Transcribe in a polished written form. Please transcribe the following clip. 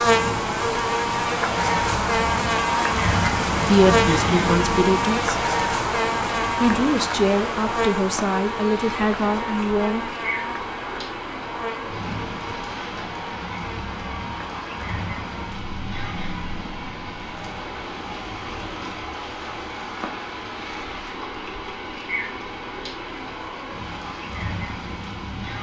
Feared Disney conspirators? He drew his chair up to her side, a little haggard and worn.